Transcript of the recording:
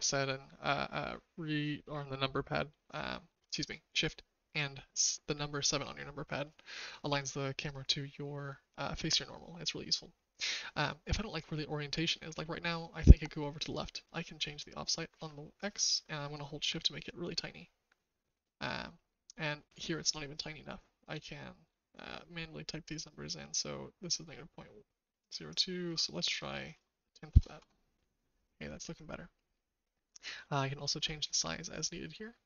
set and on the number pad, shift and the number 7 on your number pad aligns the camera to your face your normal. It's really useful. If I don't like where the orientation is, like right now, I think I go over to the left. I can change the offset on the X, and I'm going to hold shift to make it really tiny. And here it's not even tiny enough. I can manually type these numbers in. So this is -0.02. So let's try 1/10 of that. Okay, that's looking better. I can also change the size as needed here.